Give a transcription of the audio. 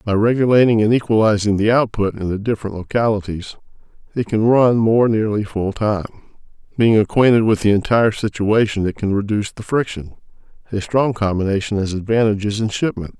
By regulating and equalizing the output in the different localities, it can run more nearly full time. Being acquainted with the entire situation, it can reduce the friction. A strong combination has advantages in shipment.